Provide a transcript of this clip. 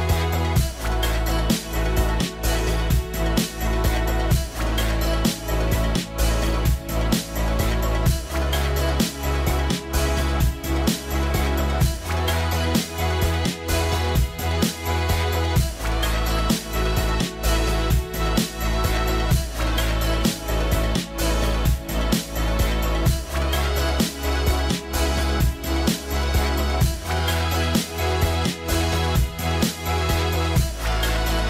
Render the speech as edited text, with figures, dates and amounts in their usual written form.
(no speech)